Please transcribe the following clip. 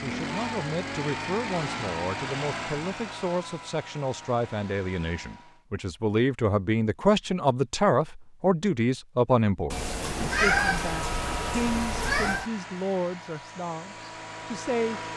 We should not omit to refer once more to the most prolific source of sectional strife and alienation, which is believed to have been the question of the tariff or duties upon imports. The statement that kings, princes, lords are snobs, to say